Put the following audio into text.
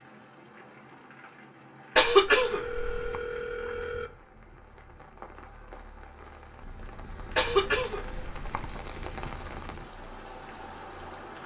(no speech)